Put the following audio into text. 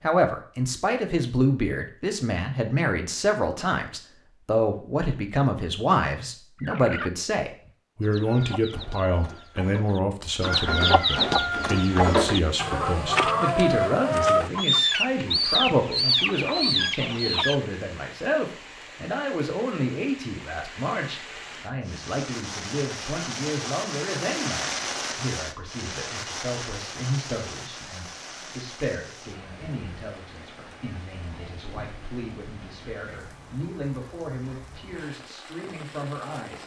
However, in spite of his blue beard, this man had married several times, though what had become of his wives, nobody could say. We are going to get the pile, and then we're off to South America, and you won't see us for dust. But Peter Rugg is living is highly probable, as he was only 10 years older than myself, and I was only 80 last March. I am as likely to live 20 years longer as any man. Here I perceived that Mr. Felt was in his dotage, and despaired of giving any intelligence, for in vain did his wife plead with him to spare her, kneeling before him with tears streaming from her eyes.